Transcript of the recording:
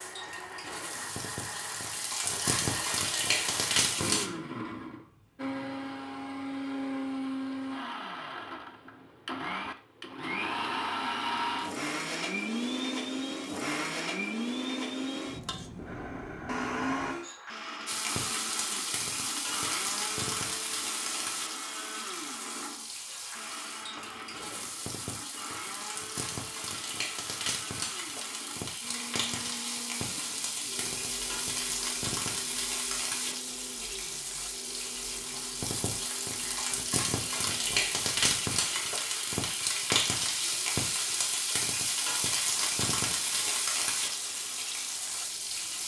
(no speech)